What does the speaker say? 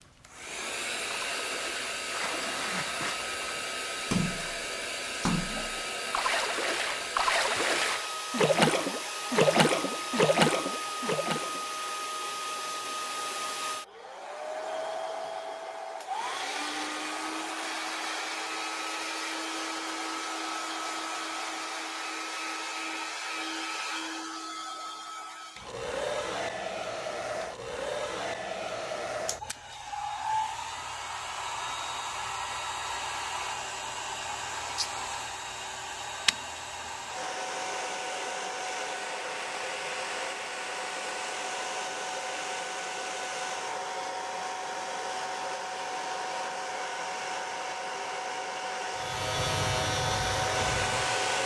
(no speech)